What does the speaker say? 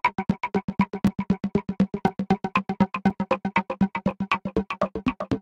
(no speech)